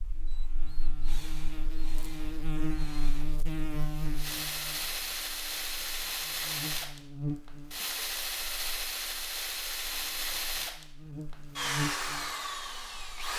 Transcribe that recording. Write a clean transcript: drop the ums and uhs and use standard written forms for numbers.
(no speech)